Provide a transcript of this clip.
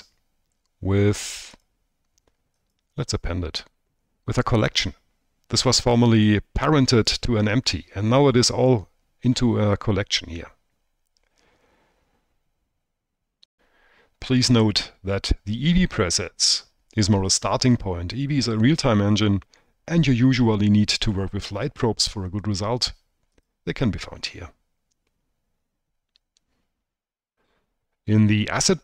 with, let's append it, with a collection. This was formerly parented to an empty, and now it is all into a collection here. Please note that the Eevee presets is more a starting point. Eevee is a real-time engine, and you usually need to work with light probes for a good result. They can be found here. In the asset